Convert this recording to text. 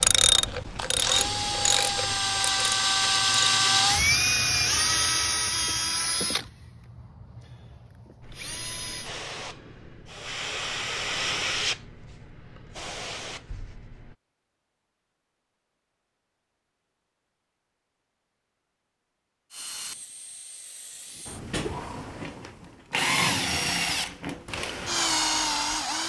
(no speech)